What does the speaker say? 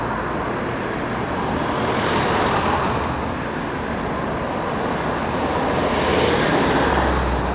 (no speech)